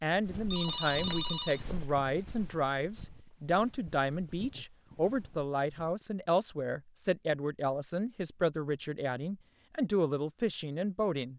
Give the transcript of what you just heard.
And in the meantime, we can take some rides and drives down to Diamond Beach, over to the lighthouse and elsewhere," said Edward Ellison, his brother Richard adding, "and do a little fishing and boating."